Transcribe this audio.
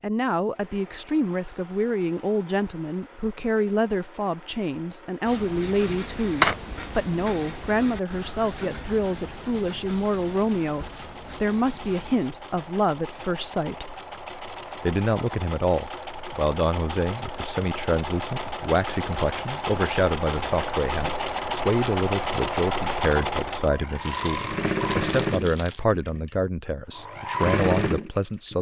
And now, at the extreme risk of wearying old gentlemen who carry leather fob chains, and elderly ladies who—but no, grandmother herself yet thrills at foolish immortal Romeo—there must be a hint of love at first sight. They did not look at him at all, while Don Jose, with his semi-translucent, waxy complexion, overshadowed by the soft grey hat, swayed a little to the jolted carriage by the side of Mrs. Gould. My stepmother and I parted on the garden terrace, which ran along the pleasant southern